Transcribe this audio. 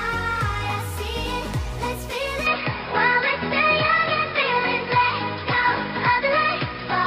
(no speech)